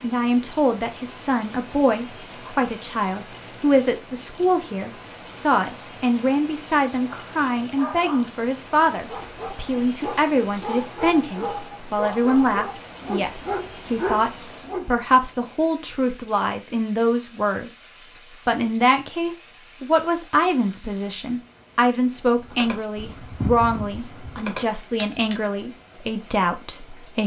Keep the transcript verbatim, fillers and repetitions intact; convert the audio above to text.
and I am told that his son, a boy, quite a child, who is at the school here, saw it, and ran beside them crying and begging for his father, appealing to everyone to defend him, while everyone laughed. Yes, he thought, perhaps the whole truth lies in those words. But in that case, what was Ivan's position? Ivan spoke angrily, wrongly, unjustly and angrily. A doubt, a